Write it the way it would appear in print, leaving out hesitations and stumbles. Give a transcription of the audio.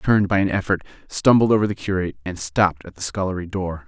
turned by an effort, stumbled over the curate, and stopped at the scullery door.